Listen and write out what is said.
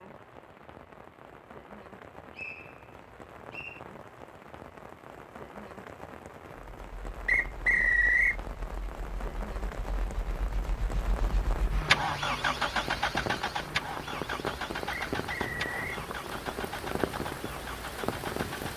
(no speech)